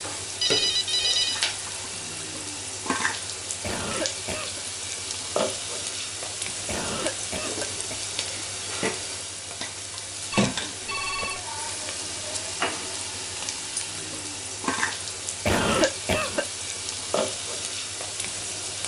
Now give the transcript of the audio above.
(no speech)